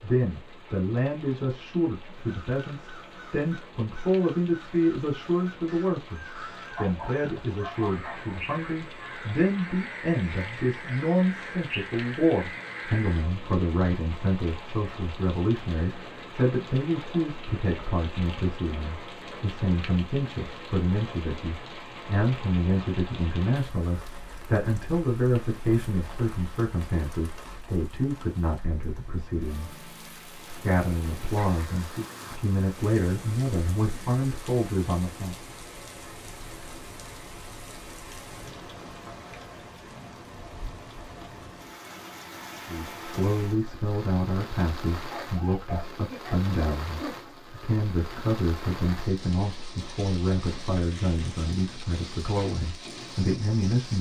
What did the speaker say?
Then the land is assured to the peasants. Then control of industry is assured to the workers. Then bread is assured to the hungry. Then the end of this nonsensical war. Engelmann, for the right and center socialist revolutionaries, said that they refused to take part in the proceedings. The same from Kinship for the Mensheviki, and from the Mensheviki internationalists, that until the verification of certain circumstances, they too could not enter the proceedings. Scattering applause, and a few minutes later, another with armed soldiers on the front. We slowly spelled out our passes and looked us up and down. The canvas covers had been taken off from 4 rapid-fire guns on each side of the doorway, and the ammunition